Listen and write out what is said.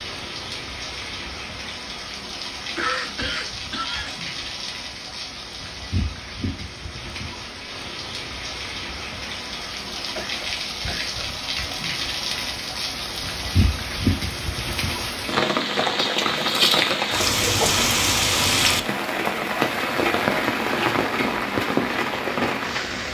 (no speech)